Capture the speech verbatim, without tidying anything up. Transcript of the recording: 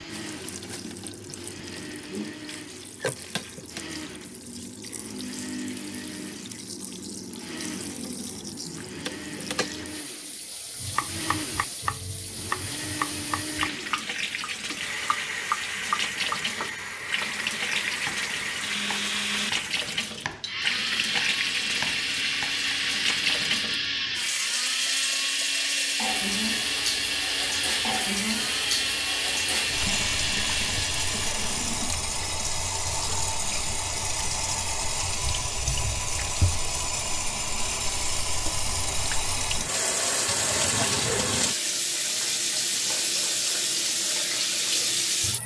(no speech)